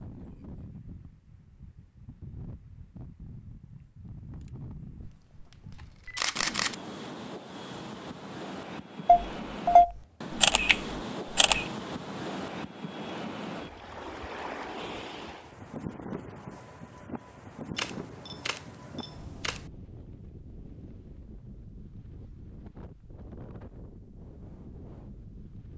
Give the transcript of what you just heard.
(no speech)